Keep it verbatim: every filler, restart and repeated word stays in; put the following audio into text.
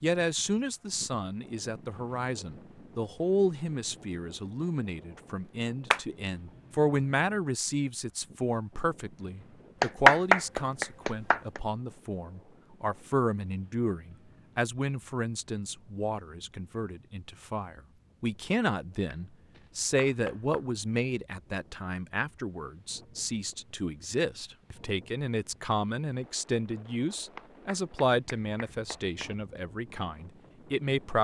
Yet as soon as the sun is at the horizon, the whole hemisphere is illuminated from end to end. For when matter receives its form perfectly, the qualities consequent upon the form are firm and enduring, as when, for instance, water is converted into fire. We cannot, then, say that what was made at that time afterwards ceased to exist, if taken in its common and extended use, as applied to manifestation of every kind. It may probably